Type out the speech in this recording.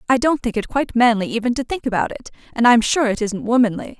I don't think it quite manly even to think about it, and I'm sure it isn't womanly.